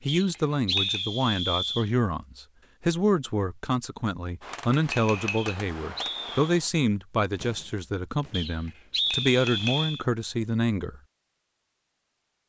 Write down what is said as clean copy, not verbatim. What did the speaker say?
He used the language of the Wyandots or Hurons. His words were, consequently, unintelligible to Heyward, though they seemed, by the gestures that accompanied them, to be uttered more in courtesy than anger.